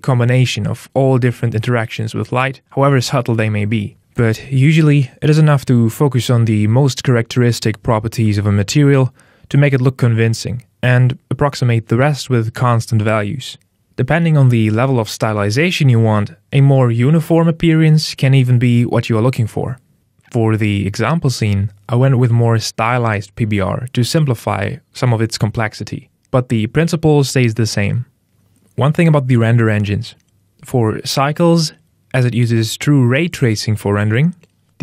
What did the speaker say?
combination of all different interactions with light, however subtle they may be. But usually it is enough to focus on the most characteristic properties of a material to make it look convincing, and approximate the rest with constant values. Depending on the level of stylization you want, a more uniform appearance can even be what you are looking for. For the example scene, I went with more stylized PBR to simplify some of its complexity, but the principle stays the same. One thing about the render engines. For Cycles, as it uses true ray tracing for rendering,